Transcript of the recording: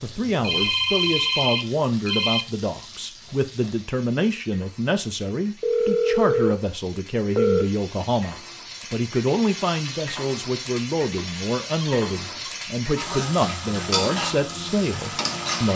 For 3 hours Phileas Fogg wandered about the docks, with the determination, if necessary, to charter a vessel to carry him to Yokohama. But he could only find vessels which were loading or unloading, and which could not, therefore, set sail.